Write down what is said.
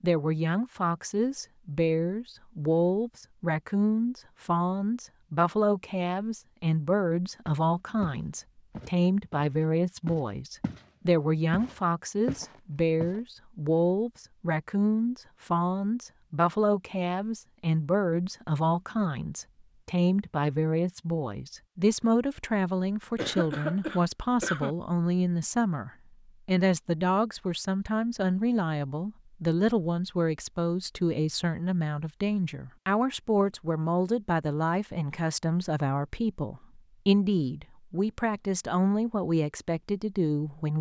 There were young foxes, bears, wolves, raccoons, fawns, buffalo calves, and birds of all kinds, tamed by various boys. There were young foxes, bears, wolves, raccoons, fawns, buffalo calves, and birds of all kinds, tamed by various boys. This mode of traveling for children was possible only in the summer, and as the dogs were sometimes unreliable, the little ones were exposed to a certain amount of danger. Our sports were molded by the life and customs of our people. Indeed, we practiced only what we expected to do when